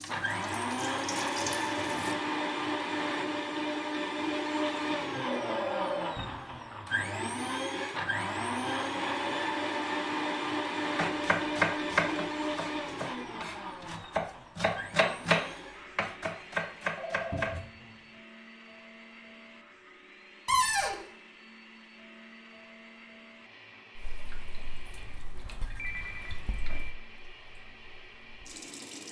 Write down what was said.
(no speech)